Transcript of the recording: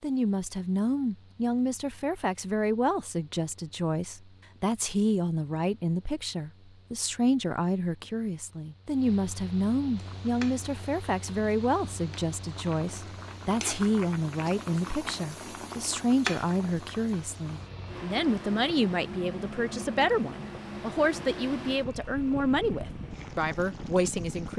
Then you must have known young Mr. Fairfax very well, suggested Joyce. That's he on the right in the picture. The stranger eyed her curiously. Then you must have known young Mr. Fairfax very well, suggested Joyce. That's he on the right in the picture. The stranger eyed her curiously. Then with the money you might be able to purchase a better one. A horse that you would be able to earn more money with. Driver, voicing is increasing.